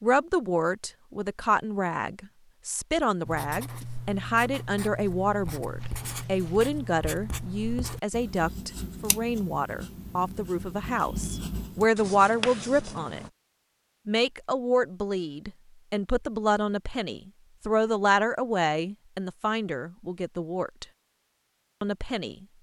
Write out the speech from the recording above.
Rub the wart with a cotton rag. Spit on the rag and hide it under a water board, a wooden gutter used as a duct for rainwater off the roof of a house, where the water will drip on it. Make a wart bleed and put the blood on a penny. Throw the latter away and the finder will get the wart. On a penny.